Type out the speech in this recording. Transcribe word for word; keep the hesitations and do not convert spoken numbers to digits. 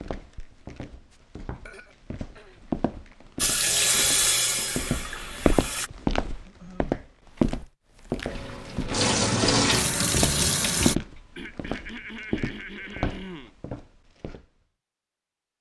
(no speech)